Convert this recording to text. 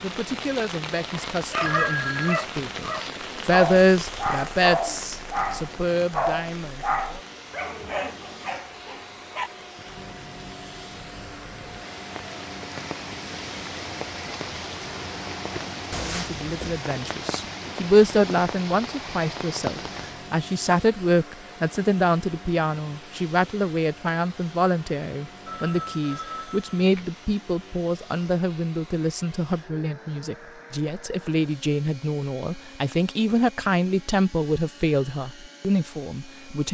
The particulars of Becky's customer in the newspapers: feathers, lappets, superb diamonds. To the little adventures. She burst out laughing once or twice to herself. As she sat at work, and sitting down to the piano, she rattled away a triumphant voluntary on the keys, which made the people pause under her window to listen to her brilliant music. Yet, if Lady Jane had known all, I think even her kindly temper would have failed her. Uniform, which